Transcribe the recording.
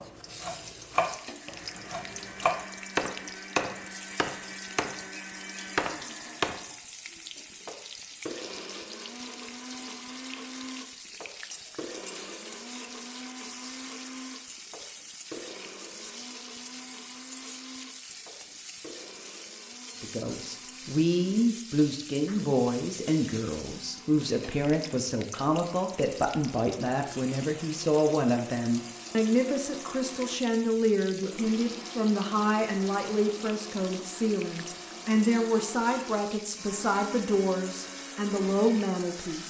We blue-skinned boys and girls, whose appearance was so comical that Button-Bright laughed whenever he saw one of them. Magnificent crystal chandelier depended from the high and lightly frescoed ceilings, and there were side brackets beside the doors and the low mantelpiece.